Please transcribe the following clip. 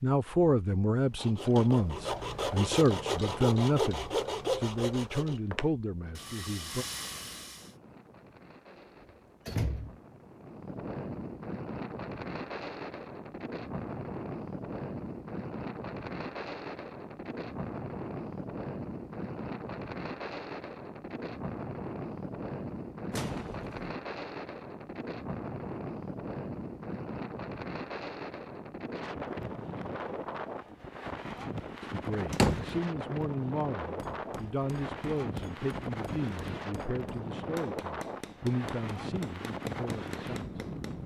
Now 4 of them were absent 4 months, and searched but found nothing. So they returned and told their master As soon as morning morrowed, he donned his clothes and taking the deeds, repaired to the storekeeper, whom he found seated at the door of his house.